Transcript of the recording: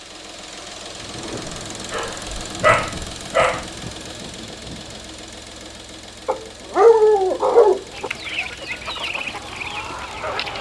(no speech)